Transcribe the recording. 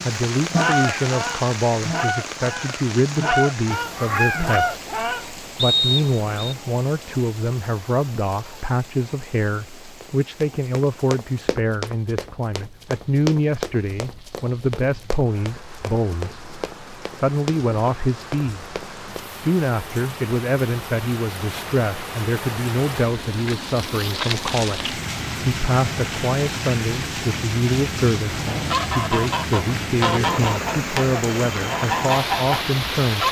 A dilute solution of carbolic is expected to rid the poor beasts of their pests. But meanwhile, one or two of them have rubbed off patches of hair, which they can ill afford to spare in this climate. At noon yesterday, one of the best ponies, Bones, suddenly went off his feed. Soon after, it was evident that he was distressed, and there could be no doubt that he was suffering from colic. He passed a quiet Sunday with the usual service to break the weekday routine of too terrible weather, and Frost often turned